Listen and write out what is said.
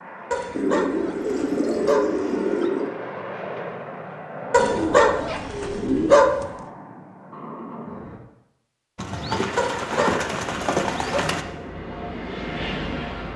(no speech)